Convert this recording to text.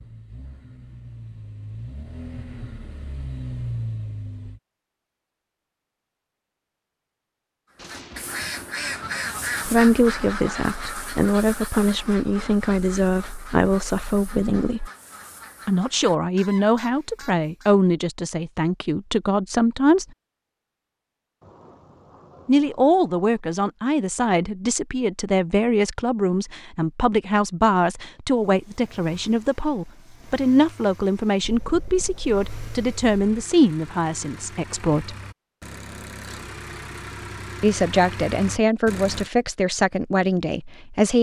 But I'm guilty of this act, and whatever punishment you think I deserve, I will suffer willingly. I'm not sure I even know how to pray, only just to say thank you to God sometimes. Nearly all the workers on either side had disappeared to their various clubrooms and public house bars to await the declaration of the poll, but enough local information could be secured to determine the scene of Hyacinth's exploit. He objected, and Sanford was to fix their second wedding day, as he